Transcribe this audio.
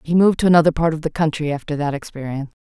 He moved to another part of the country after that experience.